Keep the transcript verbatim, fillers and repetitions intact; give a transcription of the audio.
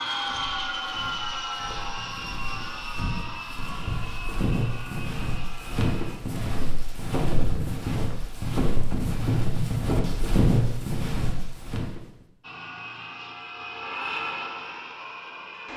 (no speech)